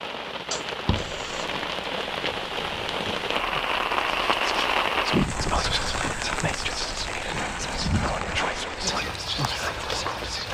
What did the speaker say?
(no speech)